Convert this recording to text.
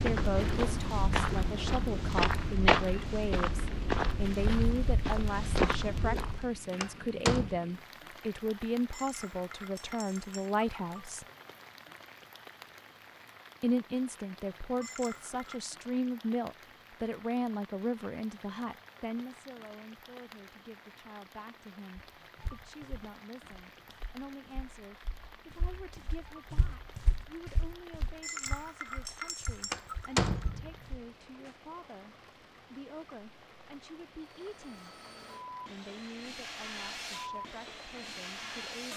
Their boat was tossed like a shuttlecock in the great waves, and they knew that unless the shipwrecked persons could aid them, it would be impossible to return to the lighthouse. In an instant there poured forth such a stream of milk that it ran like a river into the hut. Then Masilo implored her to give the child back to him, but she would not listen, and only answered, "If I were to give her back, you would only obey the laws of your country, and take her to your father, the ogre, and she would be eaten." And they knew that unless the shipwrecked persons could aid